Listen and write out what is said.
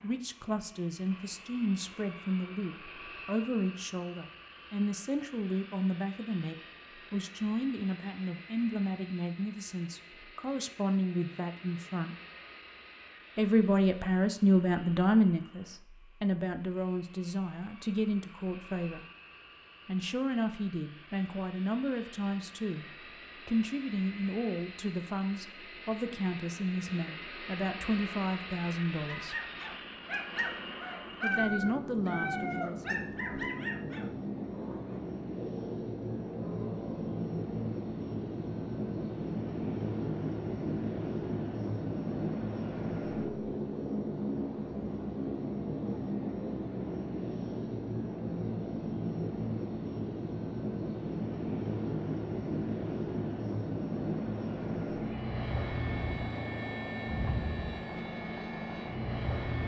Rich clusters and festoons spread from the lip over each shoulder, and the central loop on the back of the neck was joined in a pattern of emblematic magnificence corresponding with that in front. Everybody at Paris knew about the diamond necklace and about de Rohan's desire to get into court favour. And sure enough he did, and quite a number of times too, contributing in all to the funds of the Countess in this manner, about $25,000. But that is not the last of what has happened.